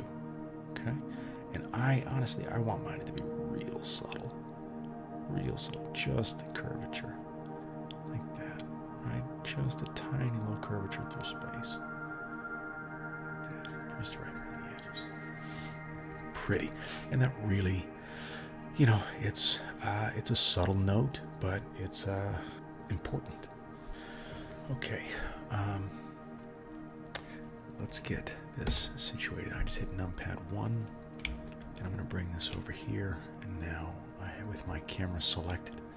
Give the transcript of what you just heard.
Okay? And I want mine to be real subtle. Real subtle. Just a curvature. Like that. Right? Just a tiny little curvature through space. Like that. Just right around the edges. Pretty. And that really, you know, it's a subtle note, but it's important. Okay. Let's get this situated. I just hit numpad 1, and I'm going to bring this over here. And now, with my camera selected,